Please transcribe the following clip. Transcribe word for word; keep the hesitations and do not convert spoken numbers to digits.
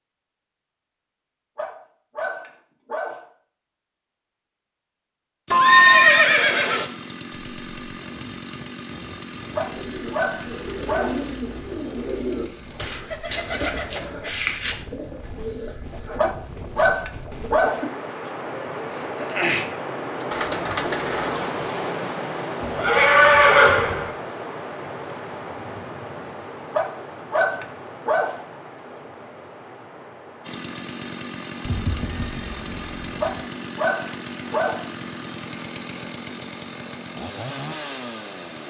(no speech)